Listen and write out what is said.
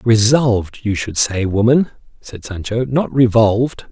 "Resolved, you should say, woman," said Sancho, "not revolved."